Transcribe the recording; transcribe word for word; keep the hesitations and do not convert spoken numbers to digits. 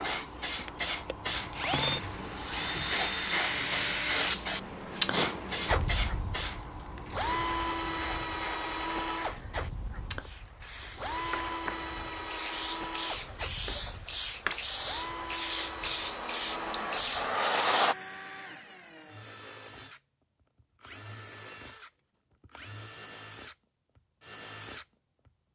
(no speech)